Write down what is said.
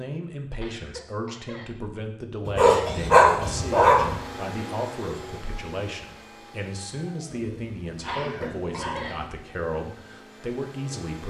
The same impatience urged him to prevent the delay of the siege by the offer of capitulation, and as soon as the Athenians heard the voice of the Gothic herald, they were easily